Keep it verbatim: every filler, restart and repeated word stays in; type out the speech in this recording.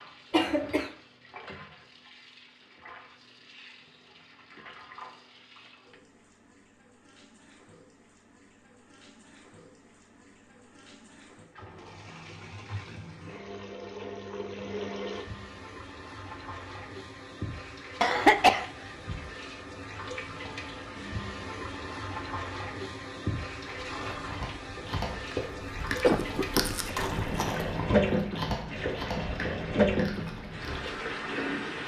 (no speech)